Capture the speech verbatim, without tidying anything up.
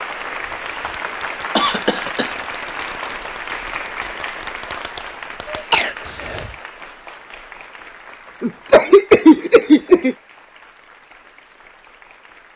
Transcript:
(no speech)